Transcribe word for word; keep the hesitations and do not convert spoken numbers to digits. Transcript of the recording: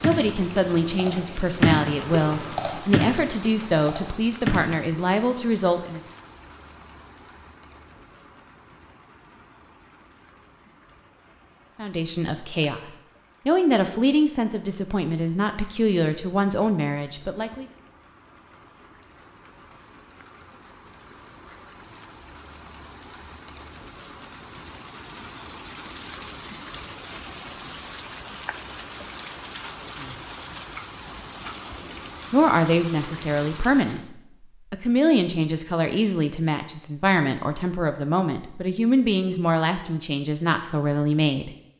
Nobody can suddenly change his personality at will, and the effort to do so to please the partner is liable to result in a foundation of chaos. Knowing that a fleeting sense of disappointment is not peculiar to one's own marriage, but likely nor are they necessarily permanent. A chameleon changes color easily to match its environment or temper of the moment, but a human being's more lasting change is not so readily made.